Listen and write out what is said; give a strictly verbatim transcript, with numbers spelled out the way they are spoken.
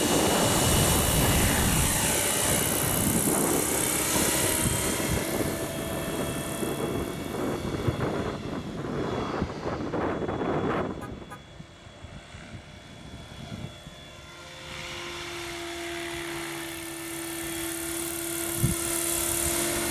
(no speech)